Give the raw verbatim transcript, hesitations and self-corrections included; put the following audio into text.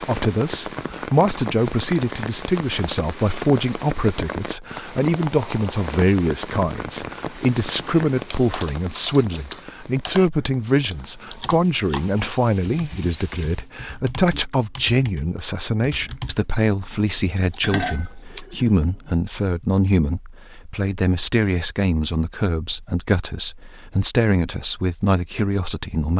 After this, Master Joe proceeded to distinguish himself by forging opera tickets and even documents of various kinds, indiscriminate pilfering and swindling, interpreting visions, conjuring, and finally, it is declared, a touch of genuine assassination. The pale, fleecy-haired children, human and furred non-human, played their mysterious games on the curbs and gutters, and staring at us with neither curiosity nor